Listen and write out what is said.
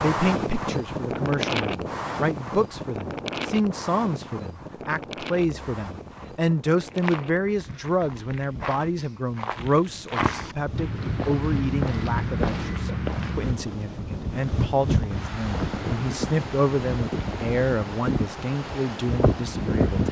They paint pictures for the commercial room, write books for them, sing songs for them, act plays for them, and dose them with various drugs when their bodies have grown gross or dyspeptic, overeating and lack of exercise, insignificant and paltry as then, when he sniffed over them with the air of one disdainfully doing a disagreeable